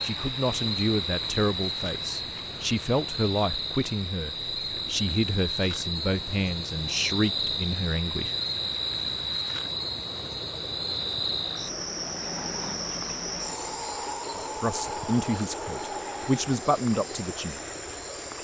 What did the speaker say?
She could not endure that terrible face. She felt her life quitting her. She hid her face in both hands and shrieked in her anguish. Thrust into his coat, which was buttoned up to the chin.